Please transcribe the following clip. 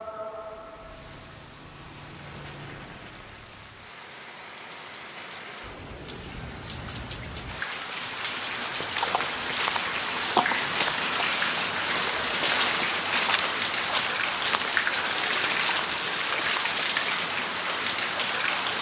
(no speech)